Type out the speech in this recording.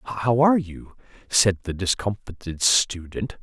"How are you?" said the discomfited student.